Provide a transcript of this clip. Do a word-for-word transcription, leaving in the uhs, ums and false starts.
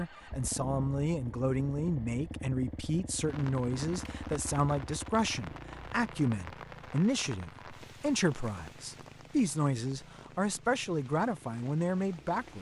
and solemnly and gloatingly make and repeat certain noises that sound like discretion, acumen, initiative, enterprise. These noises are especially gratifying when they are made backwards.